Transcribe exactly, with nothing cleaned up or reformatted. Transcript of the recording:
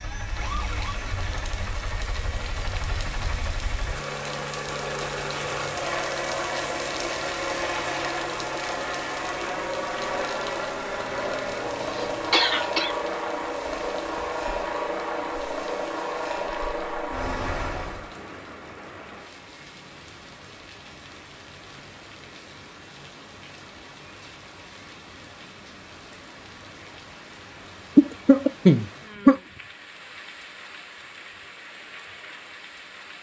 (no speech)